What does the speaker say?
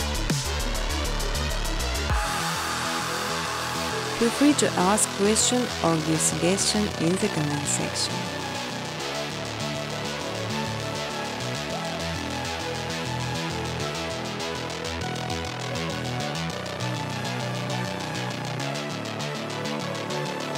Feel free to ask questions or give suggestions in the comment section.